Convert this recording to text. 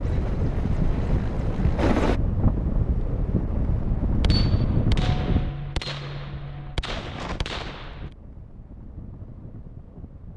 (no speech)